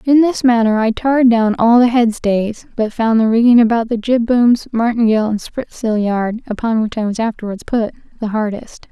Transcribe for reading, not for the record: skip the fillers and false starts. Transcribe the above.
In this manner I tarred down all the headstays, but found the rigging about the jib booms, martingale, and spritsail yard, upon which I was afterwards put, the hardest.